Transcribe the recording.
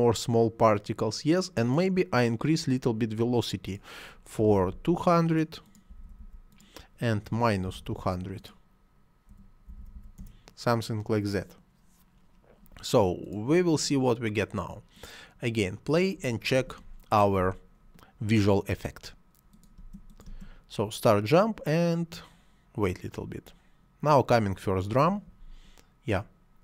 more small particles, yes, and maybe I increase little bit velocity for 200 and minus 200, something like that. So we will see what we get now. Again, play and check our visual effect. So start jump and wait a little bit. Now coming first drum, yeah,